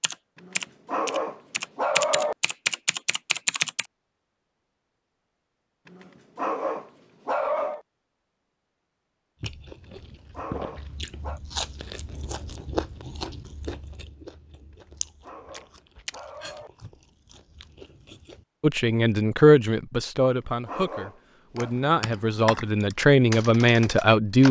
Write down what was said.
Coaching and encouragement bestowed upon Hooker would not have resulted in the training of a man to outdo